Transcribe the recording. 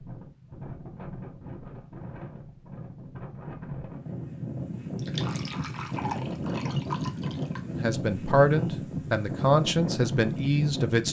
has been pardoned, and the conscience has been eased of its